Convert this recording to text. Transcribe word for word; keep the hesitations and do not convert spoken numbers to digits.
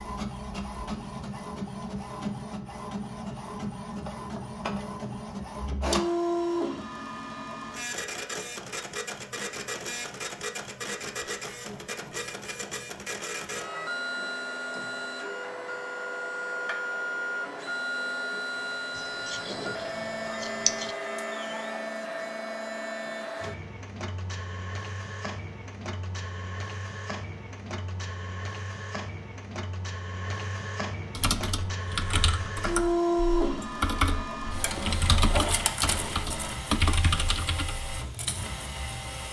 (no speech)